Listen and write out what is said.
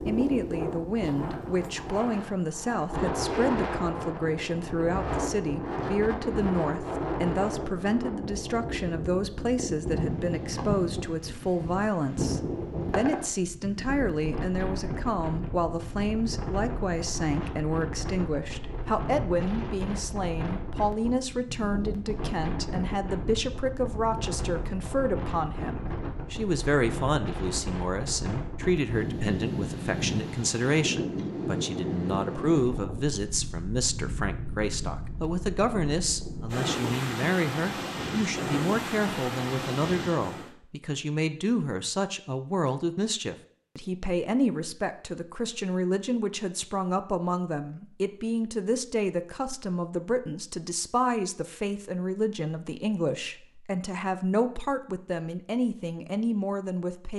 Immediately the wind, which, blowing from the south, had spread the conflagration throughout the city, veered to the north, and thus prevented the destruction of those places that had been exposed to its full violence. Then it ceased entirely, and there was a calm, while the flames likewise sank and were extinguished. How Edwin, being slain, Paulinus returned into Kent, and had the bishopric of Rochester conferred upon him. She was very fond of Lucy Morris, and treated her dependent with affectionate consideration, but she did not approve of visits from Mr. Frank Greystock. But with a governess, unless you mean to marry her, you should be more careful than with another girl, because you may do her such a world of mischief. Did he pay any respect to the Christian religion which had sprung up among them, it being to this day the custom of the Britons to despise the faith and religion of the English, and to have no part with them in anything any more than with pagans?